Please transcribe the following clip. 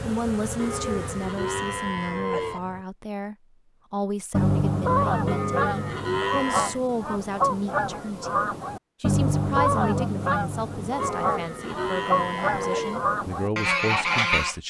One listens to its never-ceasing murmur afar out there, always sounding at midnight midday. One's soul goes out to meet eternity. She seemed surprisingly dignified and self-possessed, I fancied, for a girl in her position. The girl was forced to confess that